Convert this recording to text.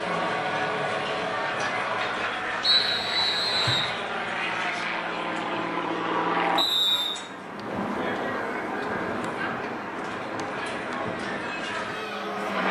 (no speech)